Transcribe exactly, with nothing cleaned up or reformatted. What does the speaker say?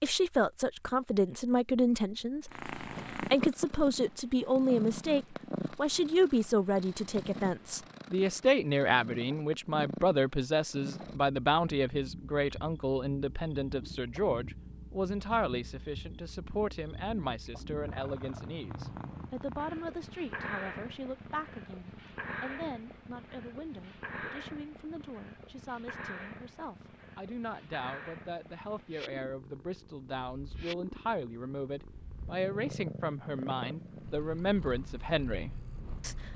If she felt such confidence in my good intentions, and could suppose it to be only a mistake, why should you be so ready to take offence? The estate near Aberdeen, which my brother possesses by the bounty of his great-uncle independent of Sir George, was entirely sufficient to support him and my sister in elegance and ease. At the bottom of the street, however, she looked back again, and then knocked at a window, but issuing from the door, she saw Miss Tilney herself. I do not doubt but that the healthier air of the Bristol Downs will entirely remove it, by erasing from her mind the remembrance of Henry.